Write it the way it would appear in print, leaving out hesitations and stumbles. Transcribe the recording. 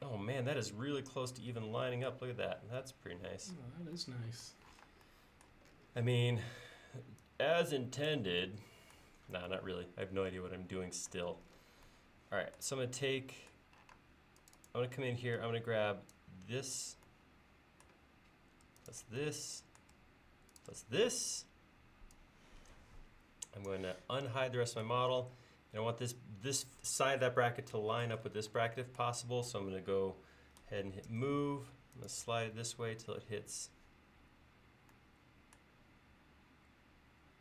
Oh man, that is really close to even lining up. Look at that. That's pretty nice. Oh, that is nice. I mean, as intended. Nah, not really. I have no idea what I'm doing still. All right, so I'm gonna come in here. I'm gonna grab this. That's this. That's this. I'm going to unhide the rest of my model. And I want this side of that bracket to line up with this bracket if possible. So I'm going to go ahead and hit move. I'm going to slide it this way till it hits